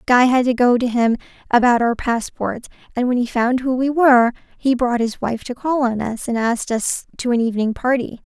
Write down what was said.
Guy had to go to him about our passports, and when he found who we were, he brought his wife to call on us and asked us to an evening party.